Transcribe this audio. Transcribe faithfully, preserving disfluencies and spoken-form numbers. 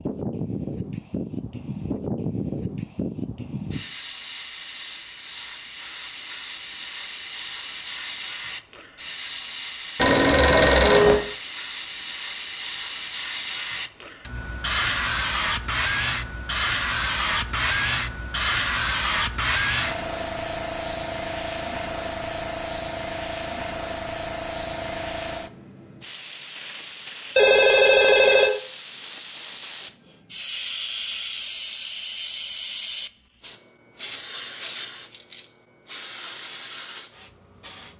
(no speech)